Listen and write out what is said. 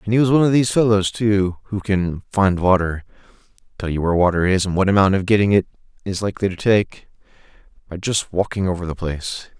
And he was one of these fellows too, who can find water, tell you where water is and what amount of getting it is likely to take by just walking over the place.